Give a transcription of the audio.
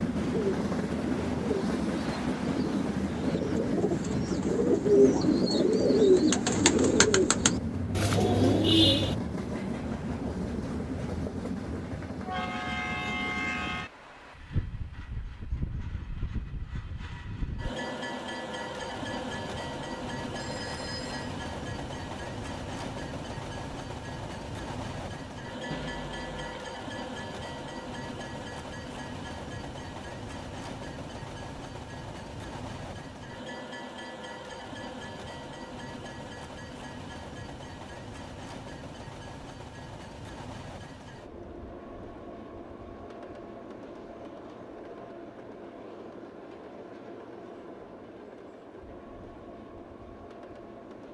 (no speech)